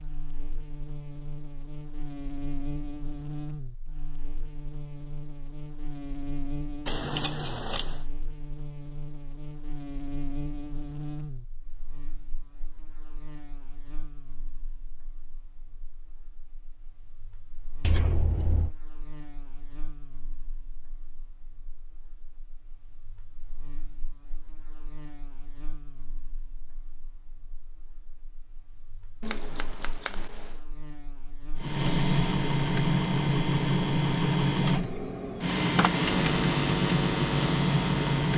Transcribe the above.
(no speech)